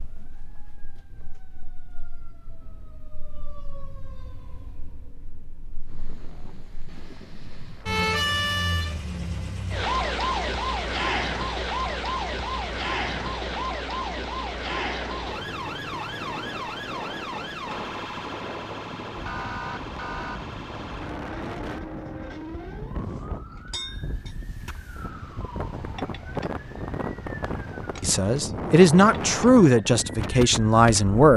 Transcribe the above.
Says, it is not true that justification lies in works.